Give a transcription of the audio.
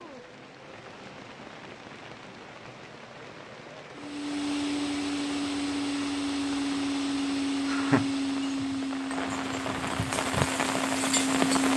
(no speech)